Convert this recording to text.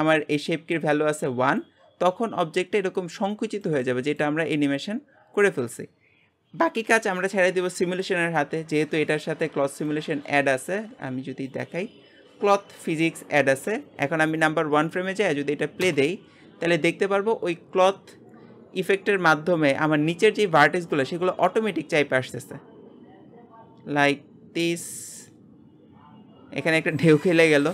আমার এই শেপ কির ভ্যালু আছে 1 তখন অবজেক্টটা এরকম সংকুচিত হয়ে যাবে যেটা আমরা অ্যানিমেশন করে ফেলছি বাকি কাজ আমরা ছেড়ে দেব সিমুলেশনের হাতে যেহেতু এটার সাথে ক্লথ সিমুলেশন অ্যাড আছে আমি যদি দেখাই ক্লথ ফিজিক্স অ্যাড আছে এখন আমি নাম্বার 1 ফ্রেমে যাই যদি এটা প্লে দেই তাহলে দেখতে পারবো ওই ক্লথ ইফেক্টের মাধ্যমে আমার নিচের যে ভার্টেক্সগুলো সেগুলো অটোমেটিক চাইপে আসতেছে লাইক দিস এখানে একটা ঢেউ খেলে গেল